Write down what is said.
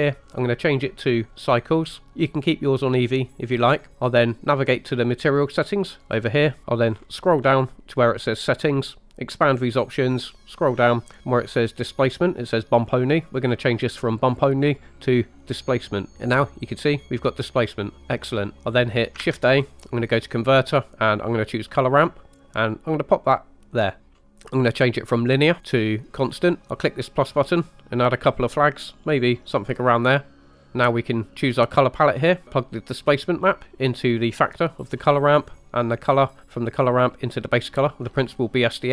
Here I'm going to change it to cycles. You can keep yours on Eevee if you like. I'll then navigate to the material settings over here. I'll then scroll down to where it says settings, expand these options, scroll down, and where it says displacement, it says bump only. We're going to change this from bump only to displacement. And now you can see we've got displacement. Excellent. I'll then hit Shift A. I'm going to go to converter and I'm going to choose color ramp and I'm going to pop that there. I'm going to change it from linear to constant. I'll click this plus button and add a couple of flags, maybe something around there. Now we can choose our color palette here, plug the displacement map into the factor of the color ramp and the color from the color ramp into the base color of the Principled BSDF.